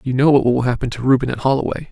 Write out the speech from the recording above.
You know what will happen to Ruben at Holloway.